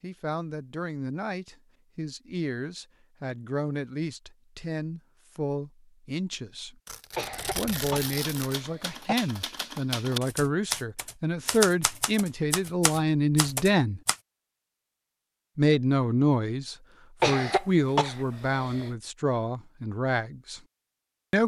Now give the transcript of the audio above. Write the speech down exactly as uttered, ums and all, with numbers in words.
he found that during the night his ears had grown at least ten full inches. One boy made a noise like a hen, another like a rooster, and a third imitated a lion in his den. Made no noise, for its wheels were bound with straw and rags. No